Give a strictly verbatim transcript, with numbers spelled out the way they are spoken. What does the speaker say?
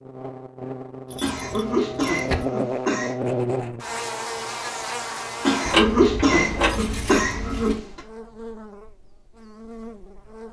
(no speech)